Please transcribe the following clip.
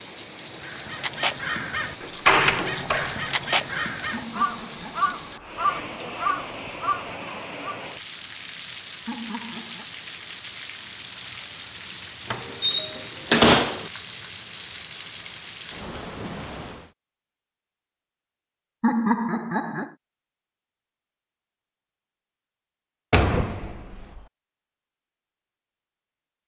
(no speech)